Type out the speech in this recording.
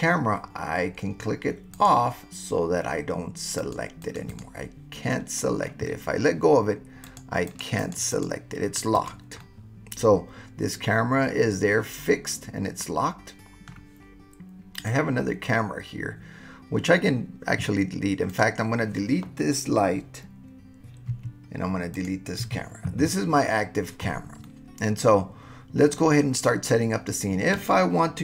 camera, I can click it off so that I don't select it anymore. I can't select it. If I let go of it, I can't select it. It's locked. So this camera is there fixed and it's locked. I have another camera here, which I can actually delete. In fact, I'm going to delete this light and I'm going to delete this camera. This is my active camera. And so let's go ahead and start setting up the scene. If I want to